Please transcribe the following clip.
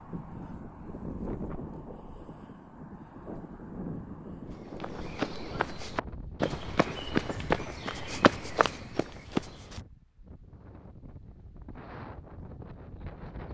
(no speech)